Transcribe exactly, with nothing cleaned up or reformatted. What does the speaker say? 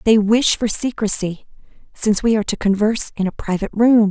They wish for secrecy, since we are to converse in a private room.